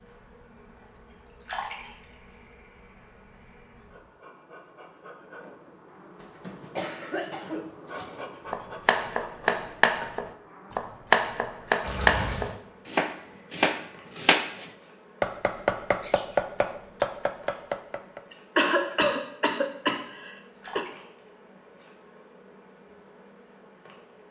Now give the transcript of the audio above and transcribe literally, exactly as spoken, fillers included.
(no speech)